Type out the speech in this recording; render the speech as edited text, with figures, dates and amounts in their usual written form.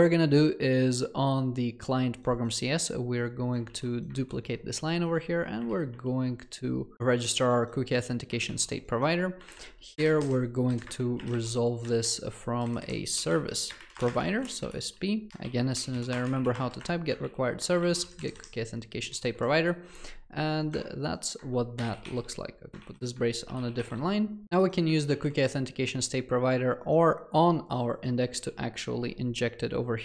What we're going to do is on the client program CS, we're going to duplicate this line over here and we're going to register our cookie authentication state provider. Here we're going to resolve this from a service provider, so SP. Again, as soon as I remember how to type, get required service, get cookie authentication state provider. And that's what that looks like. I can put this brace on a different line. Now we can use the cookie authentication state provider or on our index to actually inject it over